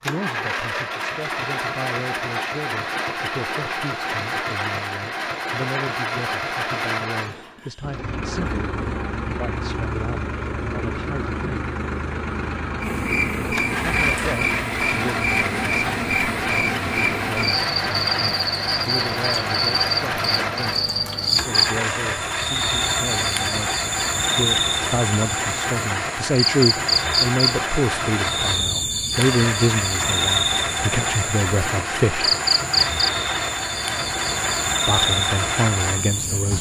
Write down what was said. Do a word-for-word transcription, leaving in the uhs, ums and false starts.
The noise of that piece is expressed presented by a way to a shoulder before fresh beats come from the right, and the melody is yet acted down the road, this time simply by the strong album, on a high degree. After a breath, the rhythm of the the little air of the great structure of the finger, so the blazer of sea-deep smelling of the notes, still spasmodically struggling. To say true, they made but poor speed of it by now, labouring dismally as they ran, and catching for their breath like fish. Battle had been finally against the rose